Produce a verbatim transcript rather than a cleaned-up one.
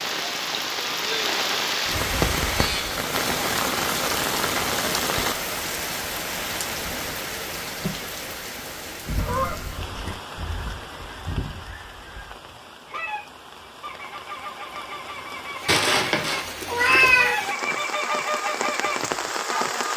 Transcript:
(no speech)